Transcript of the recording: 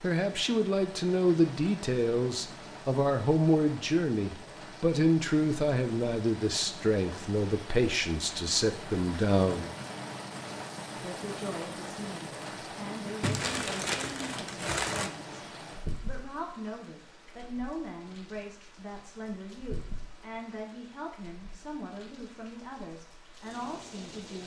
Perhaps you would like to know the details of our homeward journey, but in truth I have neither the strength nor the patience to set them down. But Ralph noted that no man embraced that slender youth, and that he held him somewhat aloof from the others, and all seemed to do